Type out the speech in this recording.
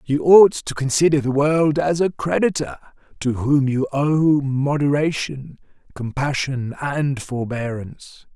You ought to consider the world as a creditor, to whom you owe moderation, compassion, and forbearance.